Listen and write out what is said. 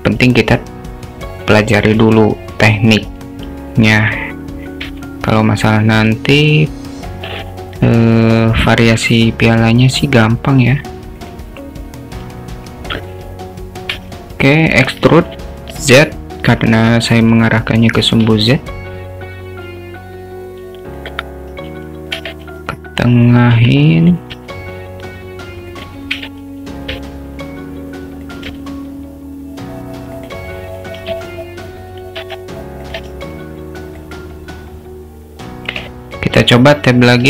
penting kita pelajari dulu tekniknya. Kalau masalah nanti variasi pialanya sih gampang ya. Oke, extrude Z karena saya mengarahkannya ke sumbu Z. Ketengahin. Kita coba tab lagi.